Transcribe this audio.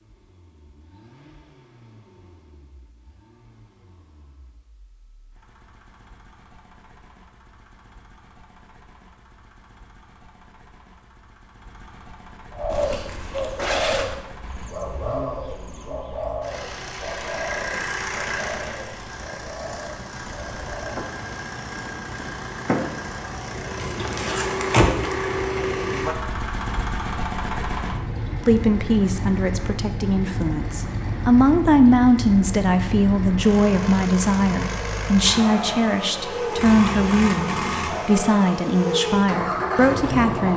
Sleep in peace under its protecting influence. Among thy mountains did I feel the joy of my desire, and she I cherished turned her wheel beside an English fire. Wrote to Catherine